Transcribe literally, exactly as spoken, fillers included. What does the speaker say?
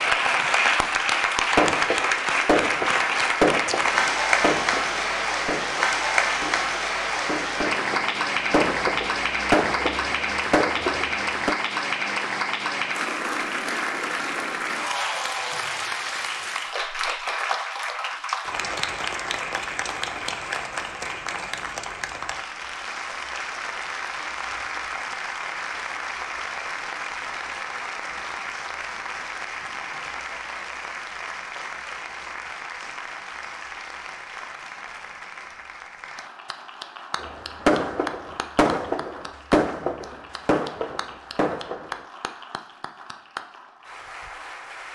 (no speech)